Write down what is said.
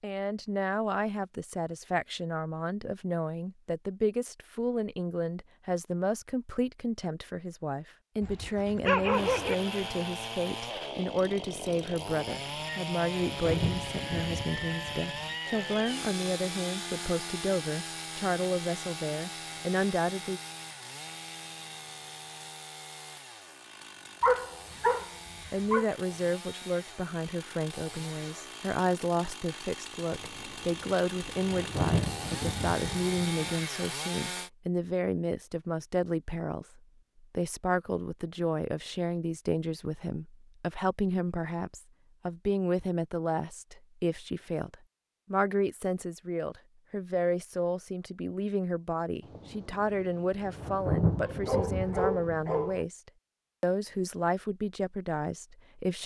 And now I have the satisfaction, Armand, of knowing that the biggest fool in England has the most complete contempt for his wife, in betraying a nameless stranger to his fate in order to save her brother. Had Marguerite Blakeney sent her husband to his death. Chauvelin, on the other hand, would post to Dover, charter a vessel there, and undoubtedly I knew that reserve which lurked behind her frank open ways. Her eyes lost their fixed look. They glowed with inward fire at the thought of meeting him again so soon, in the very midst of most deadly perils. They sparkled with the joy of sharing these dangers with him, of helping him perhaps, of being with him at the last, if she failed. Marguerite's senses reeled. Her very soul seemed to be leaving her body. She tottered and would have fallen, but for Suzanne's arm around her waist. Those whose life would be jeopardized if